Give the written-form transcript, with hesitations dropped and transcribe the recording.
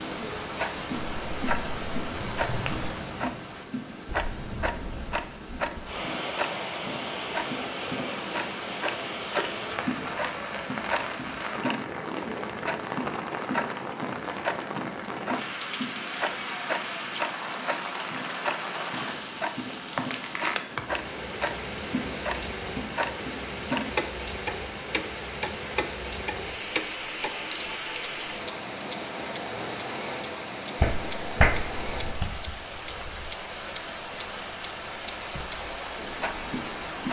(no speech)